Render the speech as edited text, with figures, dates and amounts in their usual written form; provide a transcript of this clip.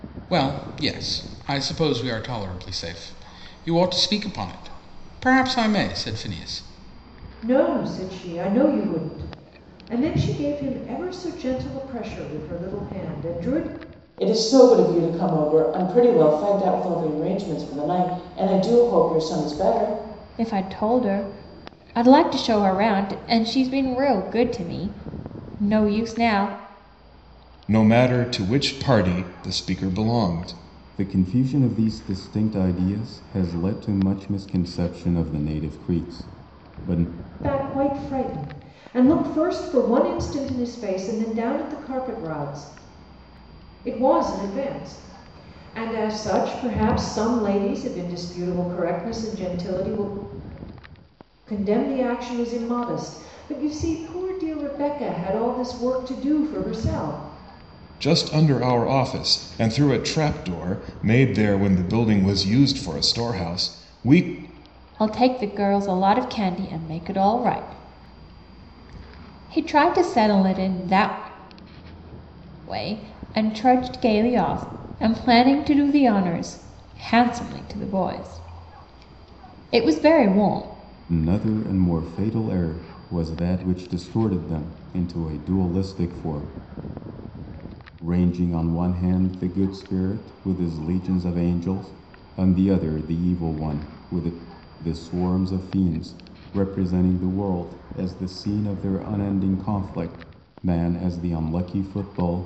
Well, yes, I suppose we are tolerably safe. You ought to speak upon it. Perhaps I may, said Phineas. No, said she, I know you wouldn't. And then she gave him ever so gentle a pressure with her little hand, and drew it. It is so good of you to come over. I'm pretty well fagged out with all the arrangements for the night, and I do hope your son is better. If I'd told her, I'd like to show her around, and she's been real good to me. No use now. No matter to which party the speaker belonged. The confusion of these distinct ideas has led to much misconception of the native Creeks. But back quite frightened, and looked first for one instant in his face and then down at the carpet rods. It was an advance, and as such, perhaps some ladies of indisputable correctness and gentility will condemn the action as immodest. But you see, poor dear Rebecca had all this work to do for herself. Just under our office, and through a trapdoor made there when the building was used for a storehouse, I'll take the girls a lot of candy and make it all right. He tried to settle it in that way, and trudged gaily off, and planning to do the honors handsomely to the boys. It was very warm. Another and more fatal error was that which distorted them into a dualistic form, ranging on one hand the good spirit with his legions of angels, on the other the evil one with the swarms of fiends, representing the world as the scene of their unending conflict, man as the unlucky football